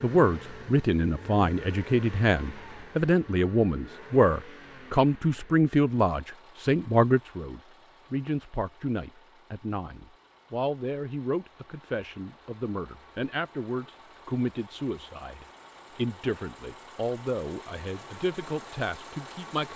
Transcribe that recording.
The words, written in a fine, educated hand, evidently a woman's, were, "Come to Springfield Lodge, St. Margaret's Road, Regent's Park, tonight at 9. While there he wrote a confession of the murder, and afterwards committed suicide. Indifferently, although I had a difficult task to keep my